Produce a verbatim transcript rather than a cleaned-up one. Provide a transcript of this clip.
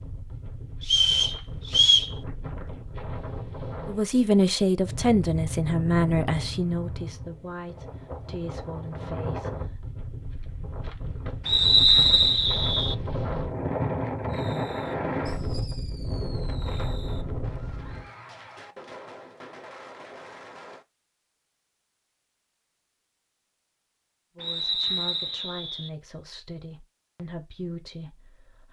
There was even a shade of tenderness in her manner as she noticed the white, tear-swollen face. Voice which Margaret tried to make so steady, and her beauty,